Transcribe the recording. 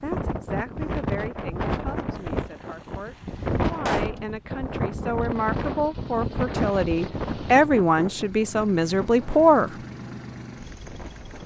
"That's exactly the very thing that puzzles me," said Harcourt. "Why, in a country so remarkable for fertility, everyone should be so miserably poor."